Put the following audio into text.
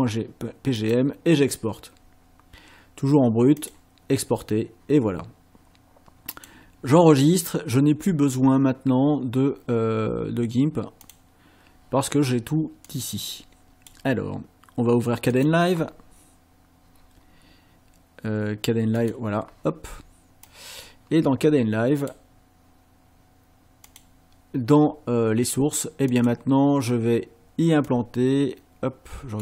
PGM et j'exporte. Toujours en brut, exporter, et voilà. J'enregistre, je n'ai plus besoin maintenant de GIMP, parce que j'ai tout ici. Alors, on va ouvrir Kdenlive. Kdenlive, voilà, hop. Et dans Kdenlive, dans les sources, et bien maintenant je vais y implanter, hop,